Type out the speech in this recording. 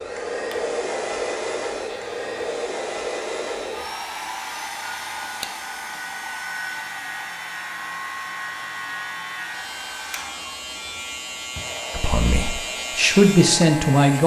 Upon me should be sent to my God.